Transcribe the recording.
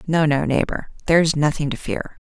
No, neighbor, there's nothing to fear.